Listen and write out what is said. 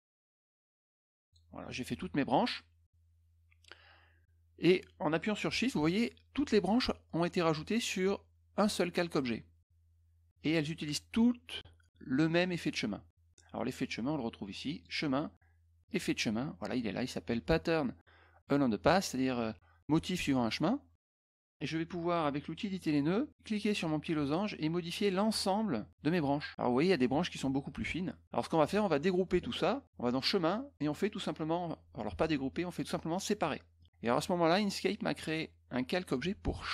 Voilà, j'ai fait toutes mes branches. Et en appuyant sur Shift, vous voyez, toutes les branches ont été rajoutées sur un seul calque objet. Et elles utilisent toutes le même effet de chemin. Alors l'effet de chemin, on le retrouve ici, chemin, effet de chemin, voilà, il est là, il s'appelle Pattern Along the Path, c'est-à-dire motif suivant un chemin. Et je vais pouvoir, avec l'outil éditer les nœuds, cliquer sur mon petit losange et modifier l'ensemble de mes branches. Alors vous voyez, il y a des branches qui sont beaucoup plus fines. Alors ce qu'on va faire, on va dégrouper tout ça, on va dans chemin, et on fait tout simplement, alors pas dégrouper, on fait tout simplement séparer. Et alors à ce moment-là, Inkscape m'a créé un calque objet pour